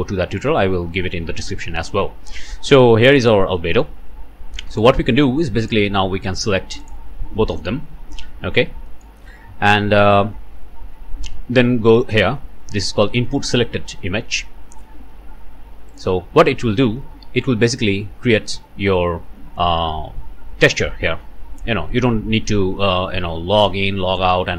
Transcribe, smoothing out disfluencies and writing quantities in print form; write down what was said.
to that tutorial. I will give it in the description as well. So here is our albedo. So what we can do is basically now we can select both of them, okay, and then go here. This is called input selected image. So what it will do, it will basically create your texture here. You know, you don't need to log in, log out and